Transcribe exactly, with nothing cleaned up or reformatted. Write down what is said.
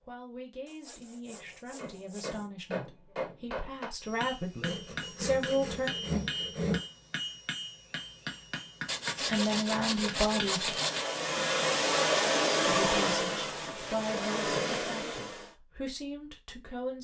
While we gazed in the extremity of astonishment, he passed rapidly several turns, and then around his body. The passage by a voice of the captain, who seemed to coincide